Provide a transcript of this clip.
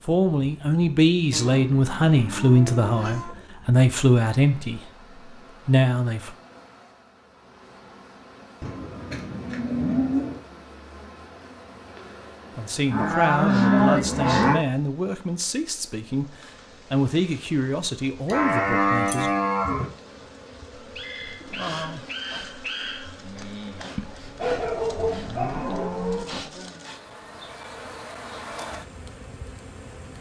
Formerly, only bees laden with honey flew into the hive, and they flew out empty. Now they On seeing the crowd and the blood-stained man, the workmen ceased speaking, and with eager curiosity, all of the bookmakers...